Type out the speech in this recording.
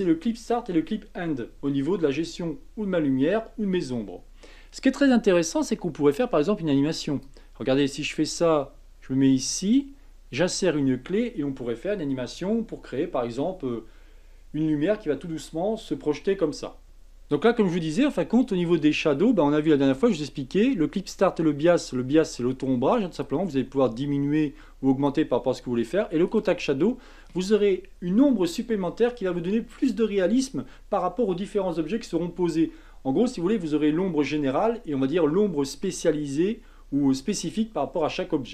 c'est le clip Start et le clip End, au niveau de la gestion ou de ma lumière ou de mes ombres. Ce qui est très intéressant, c'est qu'on pourrait faire par exemple une animation. Regardez, si je fais ça, je me mets ici, j'insère une clé et on pourrait faire une animation pour créer par exemple une lumière qui va tout doucement se projeter comme ça. Donc là, comme je vous disais, en fin de compte, au niveau des shadows, on a vu la dernière fois, je vous expliquais, le clip Start et le bias c'est l'auto-ombrage, tout simplement, vous allez pouvoir diminuer ou augmenter par rapport à ce que vous voulez faire. Et le contact shadow, vous aurez une ombre supplémentaire qui va vous donner plus de réalisme par rapport aux différents objets qui seront posés. En gros, si vous voulez, vous aurez l'ombre générale et on va dire l'ombre spécialisée ou spécifique par rapport à chaque objet.